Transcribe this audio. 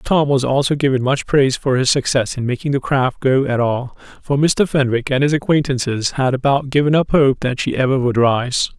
Tom was also given much praise for his success in making the craft go at all, for Mr. Fenwick and his acquaintances had about given up hope that she ever would rise.